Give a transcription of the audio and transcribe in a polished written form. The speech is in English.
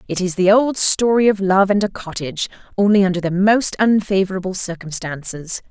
It is the old story of love and a cottage, only under the most unfavourable circumstances.